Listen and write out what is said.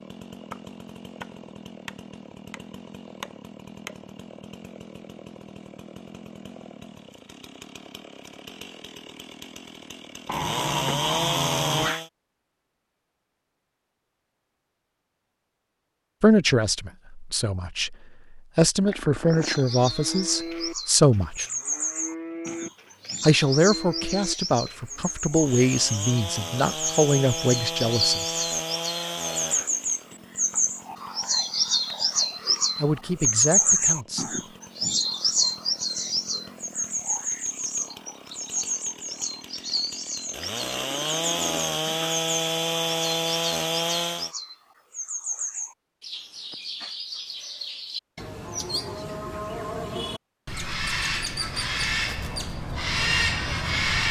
Furniture estimate, so much. Estimate for furniture of offices, so much. I shall therefore cast about for comfortable ways and means of not pulling up Wegg's jealousy. I would keep exact accounts.